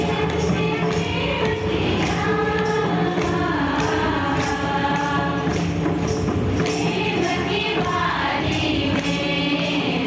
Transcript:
(no speech)